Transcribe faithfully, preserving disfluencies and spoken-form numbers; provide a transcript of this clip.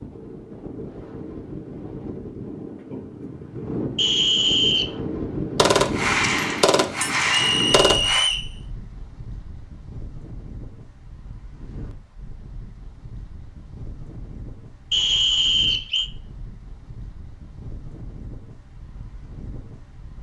(no speech)